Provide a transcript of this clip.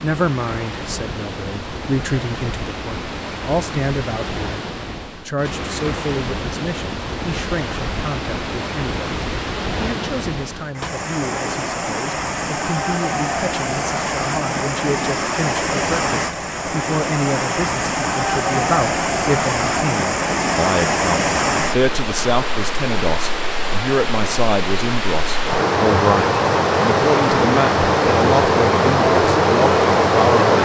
"Never mind," said Milburgh, retreating into the corner. "I'll stand about here." Charged so fully with his mission, he shrank from contact with anybody. He had chosen his time with a view, as he supposed, of conveniently catching Mrs. Charmant when she had just finished her breakfast, before any other business people should be about, if any came. I had come. There to the south was Tenedos, and here at my side was Imbros, all right, and according to the map, the Loch of Imbros, the Loch of Barahon,